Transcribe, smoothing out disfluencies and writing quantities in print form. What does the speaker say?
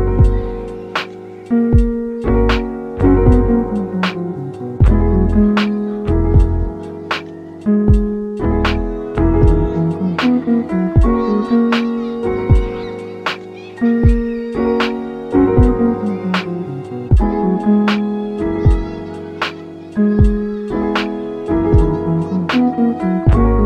(no speech)